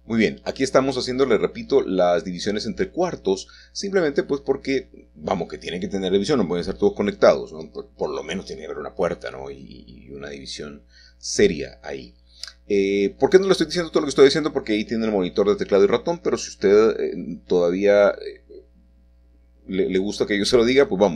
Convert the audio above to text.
Muy bien, aquí estamos haciendo, le repito, las divisiones entre cuartos, simplemente pues porque, vamos, que tienen que tener división, no pueden ser todos conectados, ¿no? Por lo menos tiene que haber una puerta, ¿no? Y una división seria ahí. ¿Por qué no le estoy diciendo todo lo que estoy diciendo? Porque ahí tiene el monitor de teclado y ratón, pero si usted todavía le gusta que yo se lo diga, pues vamos.